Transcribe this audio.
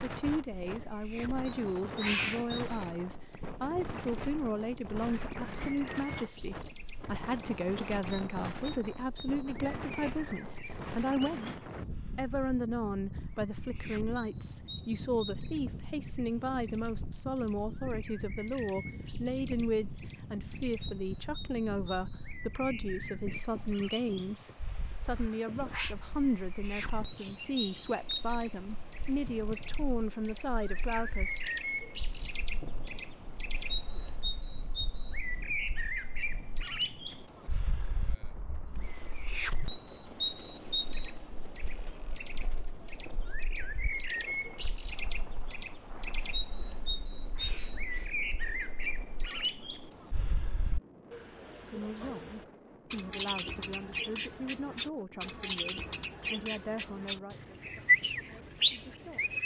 For 2 days I wore my jewels beneath royal eyes that will sooner or later belong to absolute majesty. I had to go to Gatherum Castle to the absolute neglect of my business, and I went. Ever and anon, by the flickering lights, you saw the thief hastening by the most solemn authorities of the law, laden with, and fearfully chuckling over, the produce of his sudden gains. Suddenly a rush of hundreds in their path to the sea swept by them. Nydia was torn from the side of Glaucus. He was wrong. He had allowed it to be understood that he would not draw Trumpeton Wood, and he had therefore no right to expect that he would be shot.